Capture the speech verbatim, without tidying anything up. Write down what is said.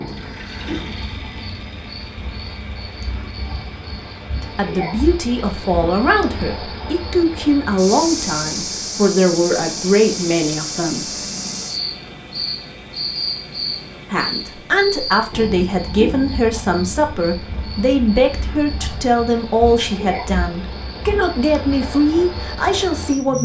At the beauty of fall around her, it took him a long time, for there were a great many of them. And, and after they had given her some supper, they begged her to tell them all she had done. "Cannot get me free? I shall see what